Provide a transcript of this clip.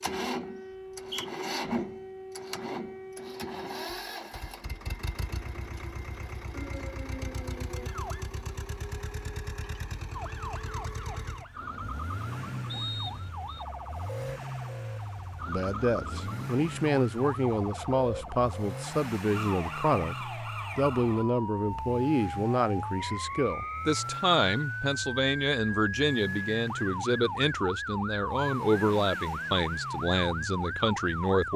Bad debts. When each man is working on the smallest possible subdivision of the product, doubling the number of employees will not increase his skill. This time, Pennsylvania and Virginia began to exhibit interest in their own overlapping claims to lands in the country northwest.